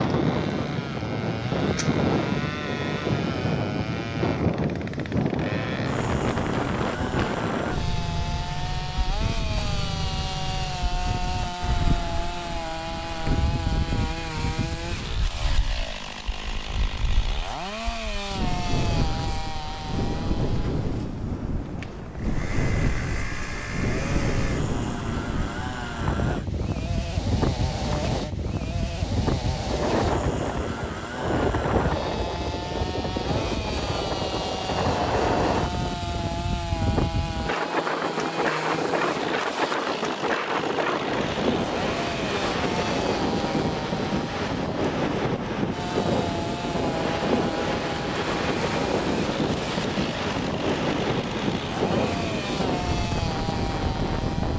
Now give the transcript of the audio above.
(no speech)